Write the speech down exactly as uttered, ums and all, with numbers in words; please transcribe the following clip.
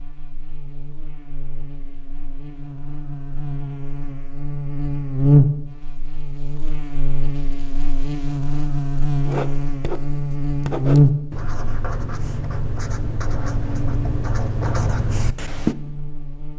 (no speech)